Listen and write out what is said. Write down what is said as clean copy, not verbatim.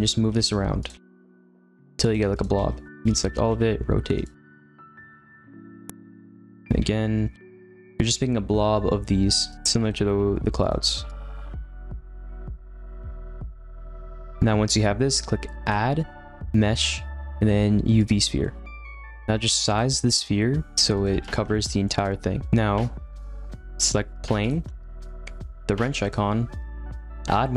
Just move this around until you get like a blob. You can select all of it, rotate. And again, you're just making a blob of these, similar to the clouds. Now once you have this, click add, mesh, and then UV sphere. Now just size the sphere so it covers the entire thing. Now select plane, the wrench icon, add